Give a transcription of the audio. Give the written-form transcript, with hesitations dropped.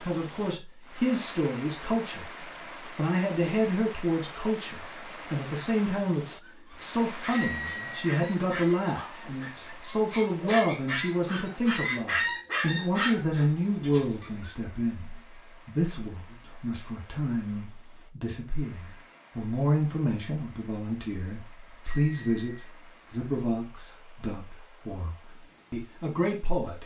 Because, of course, his story is culture. But I had to head her towards culture. And at the same time, it's so funny. She hadn't got the laugh. And it's so full of love, and she wasn't to think of love. In order that a new world may step in, this world must for a time disappear. For more information or to volunteer, please visit LibriVox.org. A great poet